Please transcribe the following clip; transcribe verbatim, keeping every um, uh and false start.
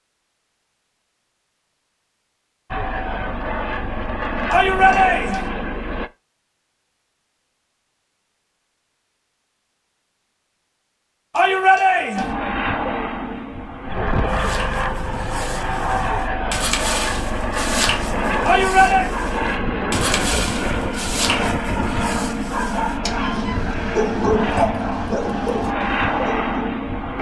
Are you ready? Are you ready? Are you ready?